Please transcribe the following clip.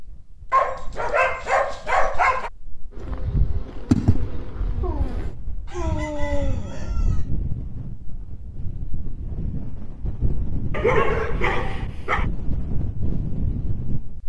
(no speech)